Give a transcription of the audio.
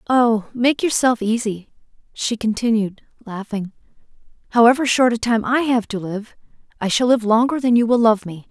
Oh, make yourself easy, she continued, laughing. However short a time I have to live, I shall live longer than you will love me.